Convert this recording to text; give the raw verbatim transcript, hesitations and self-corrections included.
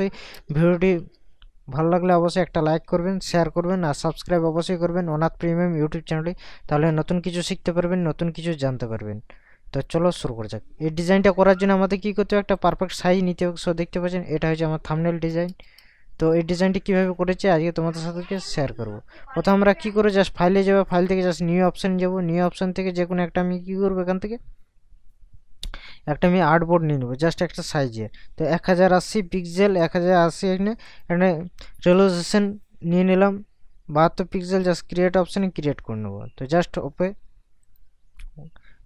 ভিডিওটি ভালো লাগলে অবশ্যই একটা লাইক করবেন, শেয়ার করবেন আর সাবস্ক্রাইব অবশ্যই করবেন অনাথ প্রিমিয়াম ইউটিউব চ্যানেলটি। তাহলে নতুন কিছু শিখতে পারবেন, নতুন কিছু জানতে পারবেন। তো চলো শুরু করা যাক। এই ডিজাইনটা করার জন্য আমাদের কী করতে হবে, একটা পারফেক্ট সাইজ নিতে হবে। সো দেখতে পাচ্ছেন এটা হচ্ছে আমার থাম্বনেল ডিজাইন। তো এই ডিজাইনটি কীভাবে করেছি আজকে তোমাদের সাথে শেয়ার করব। প্রথমে আমরা কী করবো, জাস্ট ফাইলে যাবো, ফাইল থেকে জাস্ট নিউ অপশান যাবো, নিউ অপশান থেকে যে কোনো একটা আমি কী করবো, এখান থেকে একটা আমি আর্টবোর্ড নিয়ে নেবো জাস্ট একটা সাইজে। তো এক হাজার আশি পিক্সেল, এক হাজার আশি এখানে এখানে রেজোলিউশন নিয়ে নিলাম বাহাত্তর পিক্সেল। জাস্ট ক্রিয়েট অপশানে ক্রিয়েট করে নেবো। তো জাস্ট ওপে